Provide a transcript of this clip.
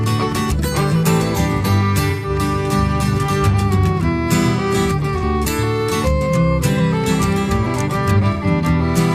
(no speech)